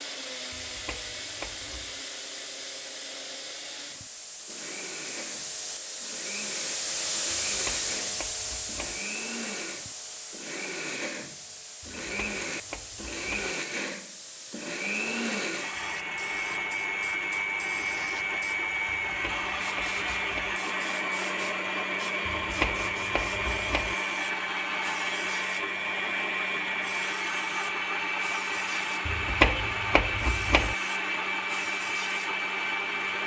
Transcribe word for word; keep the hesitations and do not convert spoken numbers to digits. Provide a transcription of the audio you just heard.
(no speech)